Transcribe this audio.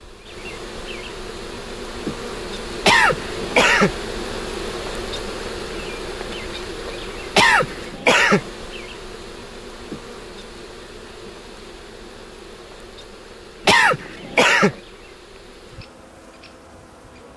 (no speech)